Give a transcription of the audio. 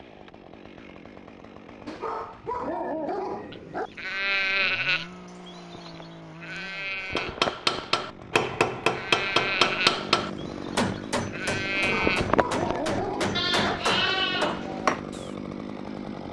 (no speech)